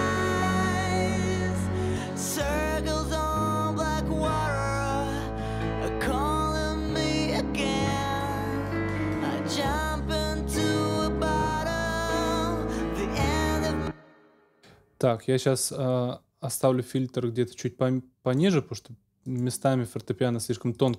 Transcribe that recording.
Circles on black water are calling me again. I jump into a bottle, the end of my... Так, я сейчас оставлю фильтр где-то чуть пониже, потому что местами фортепиано слишком тонко